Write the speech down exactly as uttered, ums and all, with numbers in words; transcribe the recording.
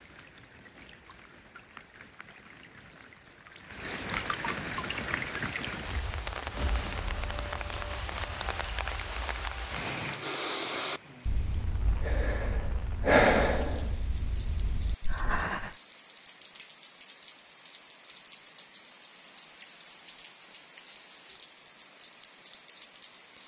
(no speech)